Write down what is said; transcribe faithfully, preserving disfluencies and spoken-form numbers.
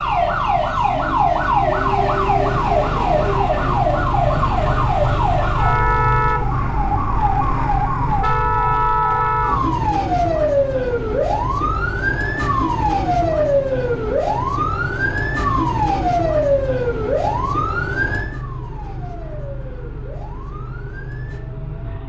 (no speech)